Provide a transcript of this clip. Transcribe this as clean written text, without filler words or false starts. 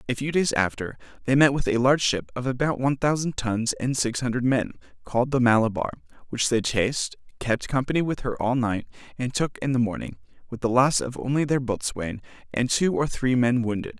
A few days after, they met with a large ship of about 1,000 tons and 600 men, called the Malabar, which they chased, kept company with her all night, and took in the morning, with the loss of only their boatswain and 2 or 3 men wounded.